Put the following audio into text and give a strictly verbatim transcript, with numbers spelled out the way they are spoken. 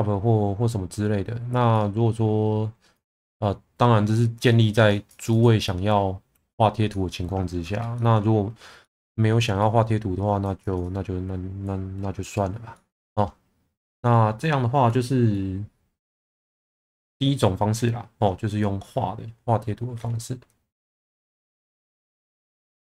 或或什么之类的。那如果说呃，当然这是建立在诸位想要画贴图的情况之下。那如果没有想要画贴图的话，那就那就那那那就算了吧。哦，那这样的话就是第一种方式啦。哦，就是用画的画贴图的方式。